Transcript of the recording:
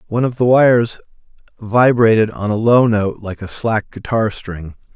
One of the wires vibrated on a low note like a slack guitar string,